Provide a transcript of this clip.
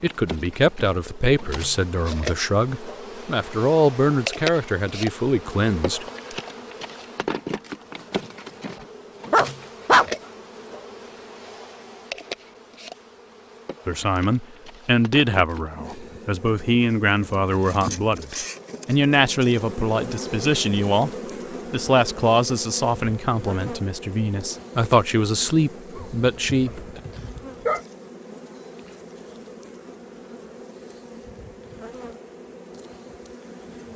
"It couldn't be kept out of the papers," said Durham with a shrug. "After all, Bernard's character had to be fully cleansed." Sir Simon and did have a row, as both he and grandfather were hot-blooded. "And you're naturally of a polite disposition, you are." This last clause is a softening compliment to Mr. Venus. "I thought she was asleep, but she..."